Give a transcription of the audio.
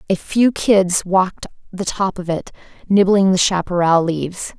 A few kids walked the top of it, nibbling the chaparral leaves.